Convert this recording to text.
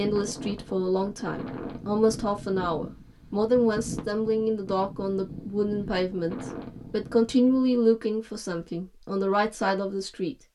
endless street for a long time, almost half an hour, more than once stumbling in the dark on the wooden pavement, but continually looking for something on the right side of the street,